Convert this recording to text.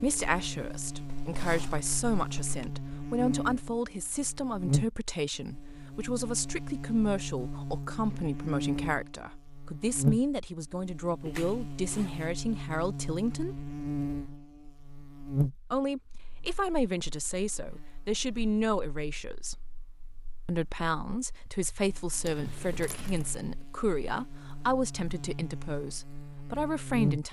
Mr. Ashurst, encouraged by so much assent, went on to unfold his system of interpretation, which was of a strictly commercial or company-promoting character. Could this mean that he was going to draw up a will disinheriting Harold Tillington? Only, if I may venture to say so, there should be no erasures. £100 to his faithful servant Frederick Higginson, courier, I was tempted to interpose, but I refrained in time.